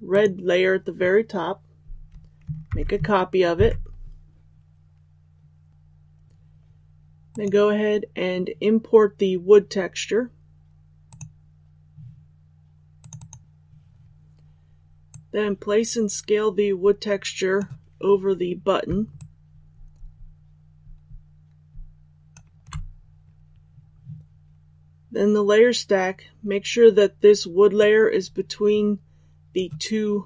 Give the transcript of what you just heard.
red layer at the very top, make a copy of it, then go ahead and import the wood texture. Then place and scale the wood texture over the button. Then the layer stack, make sure that this wood layer is between the two